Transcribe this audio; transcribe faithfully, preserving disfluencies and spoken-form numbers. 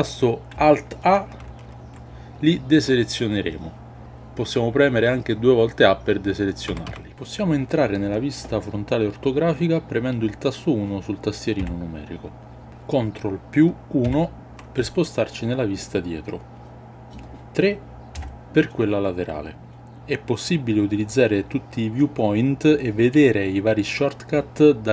tasto Alt A, li deselezioneremo. Possiamo premere anche due volte A per deselezionarli. Possiamo entrare nella vista frontale ortografica premendo il tasto uno sul tastierino numerico. control più uno per spostarci nella vista dietro. tre per quella laterale. È possibile utilizzare tutti i viewpoint e vedere i vari shortcut da